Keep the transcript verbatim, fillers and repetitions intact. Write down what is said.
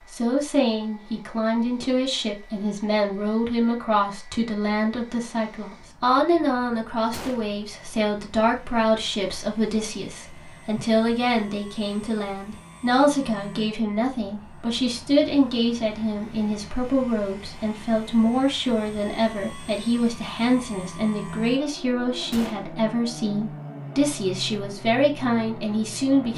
So saying, he climbed into his ship, and his men rowed him across to the land of the Cyclops. On and on across the waves sailed the dark-prowed ships of Odysseus, until again they came to land. Nausicaa gave him nothing, but she stood and gazed at him in his purple robes, and felt more sure than ever that he was the handsomest and the greatest hero she had ever seen. Odysseus she was very kind, and he soon became